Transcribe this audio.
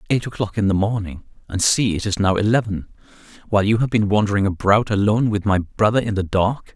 8 o'clock in the morning, and see, it is now 11, while you have been wandering about alone with my brother in the dark?